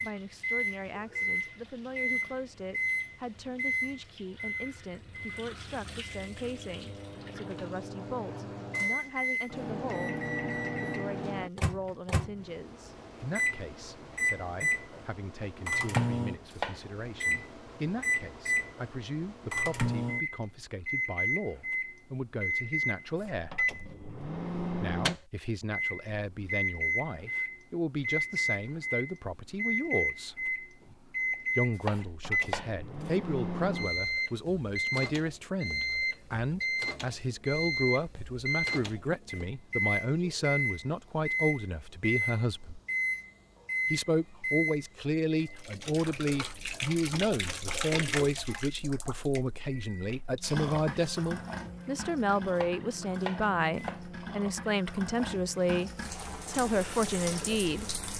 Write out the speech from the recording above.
By an extraordinary accident, the familiar who closed it had turned the huge key an instant before it struck the stone casing, so that the rusty bolt, not having entered the hole, the door again rolled on its hinges. In that case, said I, having taken 2 or 3 minutes for consideration, in that case, I presume the property would be confiscated by law, and would go to his natural heir. Now, if his natural heir be then your wife, it will be just the same as though the property were yours. Young Grundle shook his head. Gabriel Crasweller was almost my dearest friend, and, as his girl grew up, it was a matter of regret to me that my only son was not quite old enough to be her husband. He spoke always clearly and audibly, and he was known for the firm voice with which he would perform occasionally at some of our decimal. Mr. Melbury was standing by, and exclaimed contemptuously, "Tell her fortune indeed!